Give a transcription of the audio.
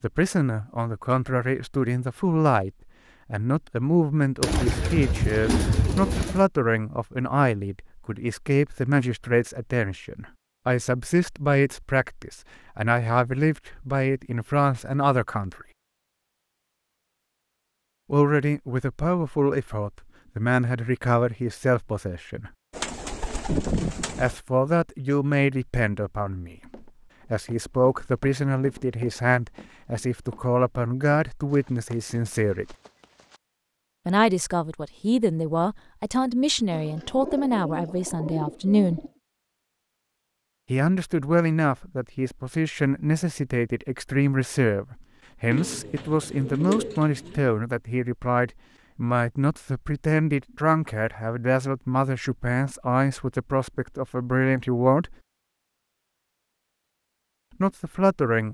The prisoner, on the contrary, stood in the full light, and not a movement of his features, not the fluttering of an eyelid, could escape the magistrate's attention. I subsist by its practice, and I have lived by it in France and other countries. Already, with a powerful effort, the man had recovered his self-possession. As for that, you may depend upon me. As he spoke, the prisoner lifted his hand as if to call upon God to witness his sincerity. When I discovered what heathen they were, I turned missionary and taught them an hour every Sunday afternoon. He understood well enough that his position necessitated extreme reserve. Hence, it was in the most modest tone that he replied, "Might not the pretended drunkard have dazzled Mother Chupin's eyes with the prospect of a brilliant reward? Not the fluttering